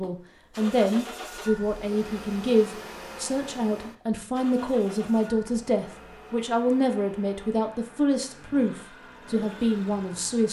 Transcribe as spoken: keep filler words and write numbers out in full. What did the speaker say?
and then, with what aid he can give, search out and find the cause of my daughter's death, which I will never admit without the fullest proof to have been one of suicide.